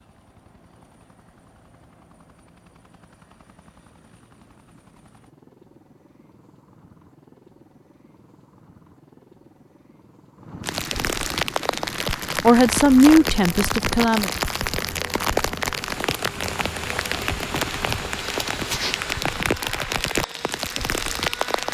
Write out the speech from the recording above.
Or had some new tempest of calamity?